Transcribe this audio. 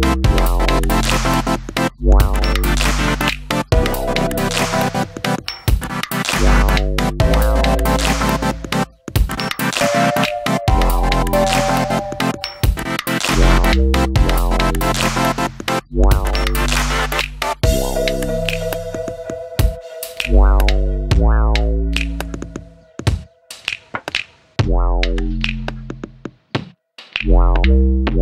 (no speech)